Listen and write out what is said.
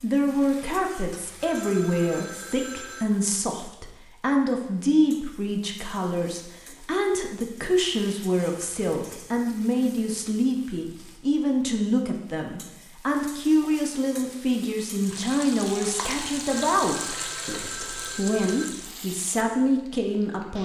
There were carpets everywhere, thick and soft, and of deep, rich colors, and the cushions were of silk and made you sleepy even to look at them, and curious little figures in china were scattered about. When he suddenly came upon